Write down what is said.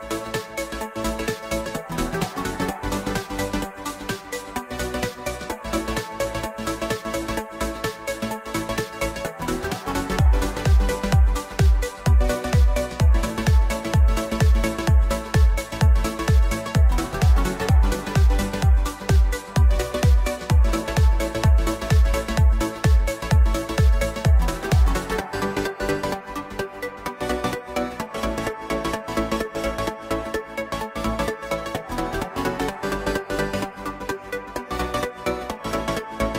(no speech)